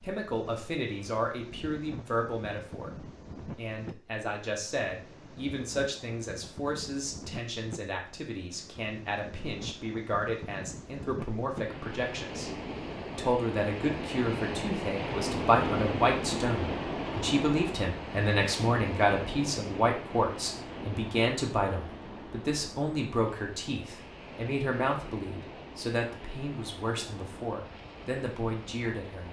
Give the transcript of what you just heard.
Chemical affinities are a purely verbal metaphor, and as I just said, even such things as forces, tensions, and activities can, at a pinch, be regarded as anthropomorphic projections. I told her that a good cure for toothache was to bite on a white stone, and she believed him, and the next morning got a piece of white quartz and began to bite on it. But this only broke her teeth and made her mouth bleed, so that the pain was worse than before. Then the boy jeered at her